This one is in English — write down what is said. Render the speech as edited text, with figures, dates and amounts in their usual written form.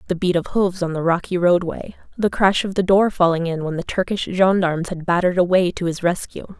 the beat of hooves on the rocky roadway, the crash of the door falling in when the Turkish gendarmes had battered away to his rescue.